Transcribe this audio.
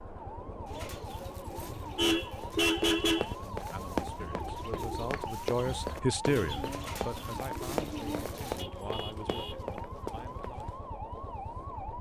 The result of a joyous hysteria, but as I found while I was with him.